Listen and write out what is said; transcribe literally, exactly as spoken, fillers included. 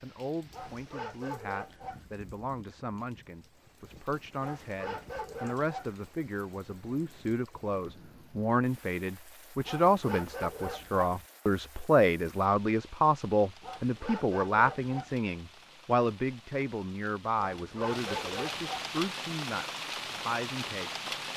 An old, pointed blue hat that had belonged to some munchkin was perched on his head, and the rest of the figure was a blue suit of clothes, worn and faded, which had also been stuffed with straw. Others played as loudly as possible, and the people were laughing and singing, while a big table nearby was loaded with delicious fruits and nuts, pies and cakes.